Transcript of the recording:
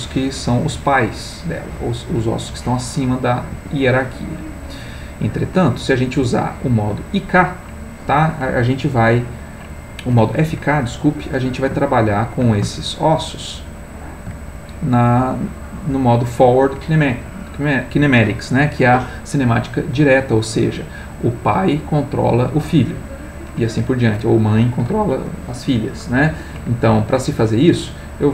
que são os pais dela, os ossos que estão acima da hierarquia. Entretanto, se a gente usar o modo IK, tá? O modo FK, desculpe, a gente vai trabalhar com esses ossos no modo Forward Kinematics, né? Que é a cinemática direta, ou seja, o pai controla o filho e assim por diante, ou mãe controla as filhas, né? Então, para se fazer isso,